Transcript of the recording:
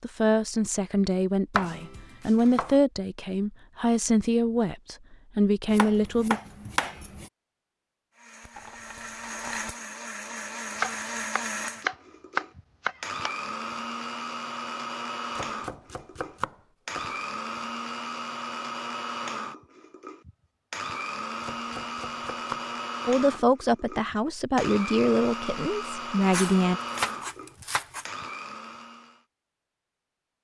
The first and second day went by, and when the third day came, Hyacinthia wept and became a little bit... All the folks up at the house about your dear little kittens? Raggedy Ann.